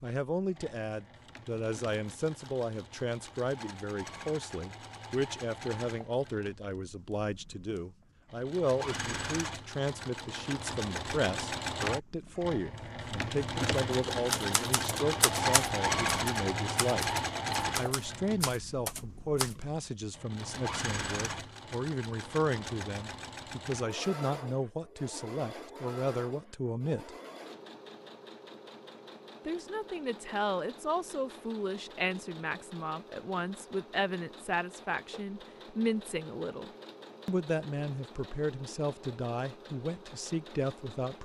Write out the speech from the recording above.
I have only to add that as I am sensible I have transcribed it very coarsely, which after having altered it I was obliged to do, I will, if you please to transmit the sheets from the press, correct it for you, and take the trouble of altering any stroke of satire which you may dislike. I restrain myself from quoting passages from this excellent work, or even referring to them, because I should not know what to select, or rather what to omit. There's nothing to tell, it's all so foolish, answered Maximov at once, with evident satisfaction, mincing a little. Would that man have prepared himself to die, who went to seek death without